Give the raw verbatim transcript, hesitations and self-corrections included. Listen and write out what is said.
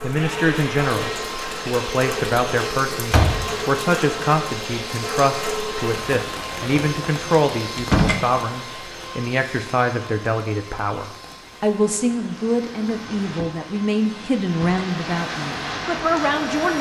The ministers and generals, who were placed about their persons, were such as Constantine could trust to assist, and even to control these youthful sovereigns in the exercise of their delegated power. I will sing of good and of evil that remain hidden round about me, but were around your